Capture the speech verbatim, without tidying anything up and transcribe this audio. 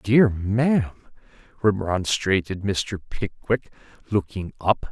"Dear ma'am," remonstrated Mister Pickwick, looking up